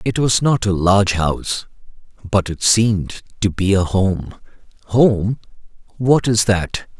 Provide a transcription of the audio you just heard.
It was not a large house, but it seemed to be a home. Home? What is that?